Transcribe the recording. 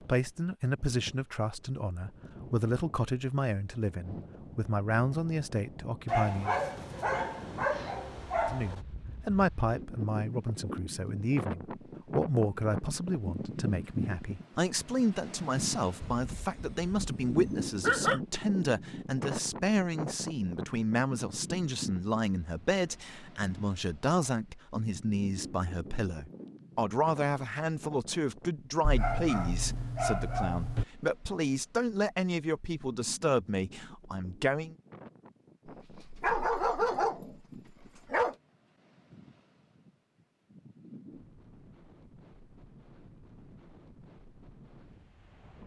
Placed in a position of trust and honour, with a little cottage of my own to live in, with my rounds on the estate to occupy me in the afternoon, and my pipe and my Robinson Crusoe in the evening. What more could I possibly want to make me happy? I explained that to myself by the fact that they must have been witnesses of some tender and despairing scene between Mademoiselle Stangerson lying in her bed and Monsieur Darzac on his knees by her pillow. "I'd rather have a handful or two of good dried peas," said the clown. "But please don't let any of your people disturb me. I'm going..."